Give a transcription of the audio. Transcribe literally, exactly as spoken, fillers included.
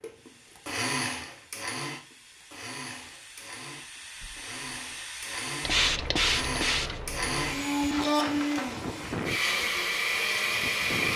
(no speech)